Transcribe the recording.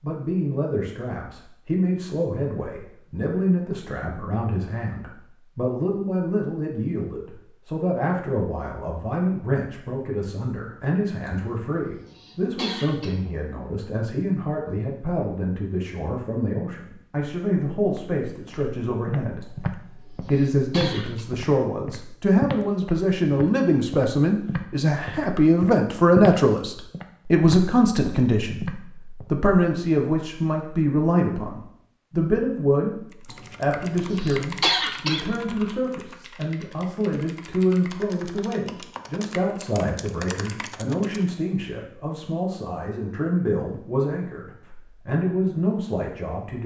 But being leather straps, he made slow headway, nibbling at the strap around his hand. But little by little it yielded, so that after a while a violent wrench broke it asunder, and his hands were free. This was something he had noticed as he and Hartley had paddled into the shore from the ocean. "I survey the whole space that stretches overhead. It is as desert as the shore was. To have in one's possession a living specimen is a happy event for a naturalist. It was a constant condition, the permanency of which might be relied upon. The bit of wood, after disappearing, returned to the surface and oscillated to and fro with the waves." Just outside the breakers, an ocean steamship of small size and trim build was anchored, and it was no slight job to